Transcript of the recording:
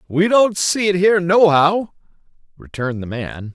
"We don't see it here nohow," returned the man.